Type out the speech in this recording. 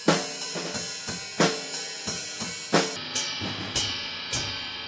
(no speech)